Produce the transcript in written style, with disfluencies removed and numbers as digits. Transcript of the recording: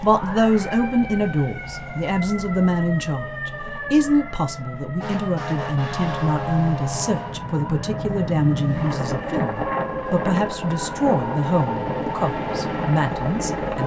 But those open inner doors, the absence of the man in charge, isn't it possible that we interrupted an attempt not only to search for the particular damaging pieces of film, but perhaps to destroy the home, the cars, Manton's, and